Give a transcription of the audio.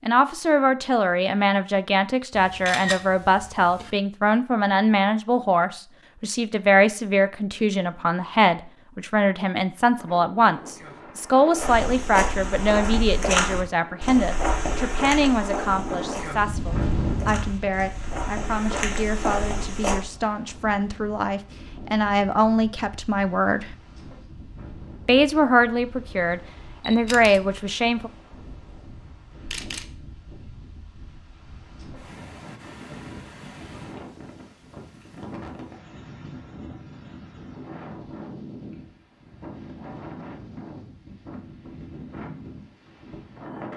An officer of artillery, a man of gigantic stature and of robust health, being thrown from an unmanageable horse, received a very severe contusion upon the head, which rendered him insensible at once. The skull was slightly fractured, but no immediate danger was apprehended. Trepanning was accomplished successfully. I can bear it. I promised your dear father to be your staunch friend through life, and I have only kept my word. Bays were hurriedly procured, and the grave, which was shameful.